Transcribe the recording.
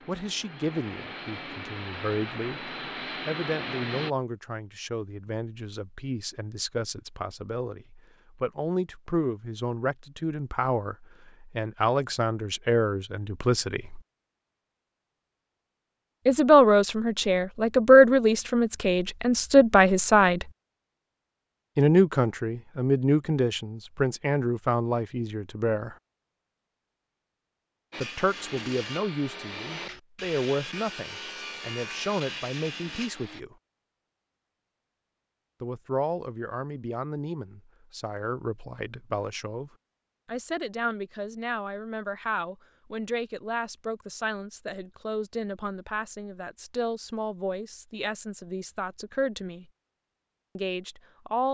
What has she given you?" he continued hurriedly, evidently no longer trying to show the advantages of peace and discuss its possibility, but only to prove his own rectitude and power, and Alexander's errors and duplicity. Isabel rose from her chair, like a bird released from its cage, and stood by his side. In a new country, amid new conditions, Prince Andrew found life easier to bear. "The Turks will be of no use to you. They are worth nothing, and have shown it by making peace with you." "The withdrawal of your army beyond the Niemen, sire," replied Balashëv. "I set it down because now I remember how, when Drake at last broke the silence that had closed in upon the passing of that still, small voice, the essence of these thoughts occurred to me. Engaged, all